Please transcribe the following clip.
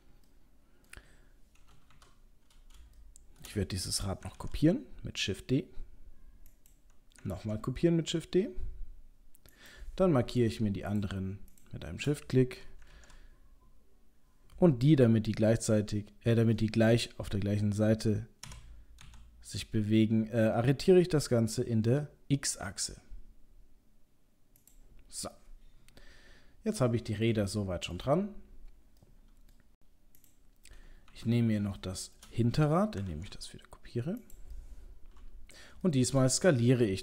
Ich werde dieses Rad noch kopieren mit Shift-D. Nochmal kopieren mit Shift-D. Dann markiere ich mir die anderen mit einem Shift-Klick. Und die, damit die gleich auf der gleichen Seite sich bewegen, arretiere ich das Ganze in der X-Achse. So. Jetzt habe ich die Räder soweit schon dran. Ich nehme mir noch das Hinterrad, indem ich das wieder kopiere. Und diesmal skaliere ich